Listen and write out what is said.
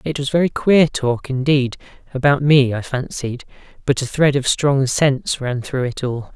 It was very queer talk indeed, about me, I fancied, but a thread of strong sense ran through it all.